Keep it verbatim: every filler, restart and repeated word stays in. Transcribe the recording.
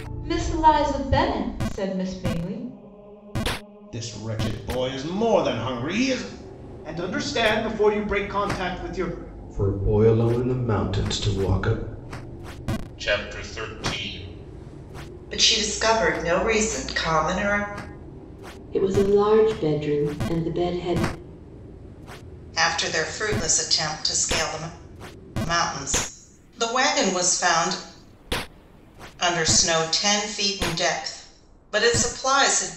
Miss Eliza Bennet, said Miss Bingley. This wretched boy is more than hungry, he is... And understand before you break contact with your... For a boy alone in the mountains to walk up. Chapter thirteen. But she discovered no reason, common or... It was a large bedroom, and the bed had... After their fruitless attempt to scale the mountains, the wagon was found under snow ten feet in depth, but its supplies